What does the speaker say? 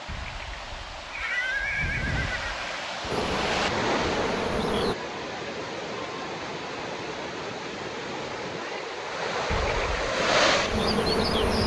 (no speech)